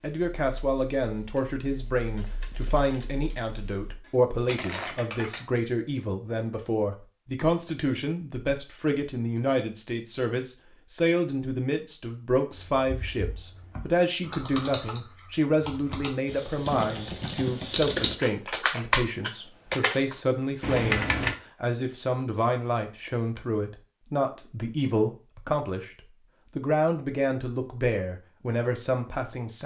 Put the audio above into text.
Edgar Caswall again tortured his brain to find any antidote or palliative of this greater evil than before. The Constitution, the best frigate in the United States service, sailed into the midst of Broke's 5 ships, but as she could do nothing, she resolutely made up her mind to self-restraint and patience. Her face suddenly flamed, as if some divine light shone through it. Not the evil accomplished. The ground began to look bare whenever some passing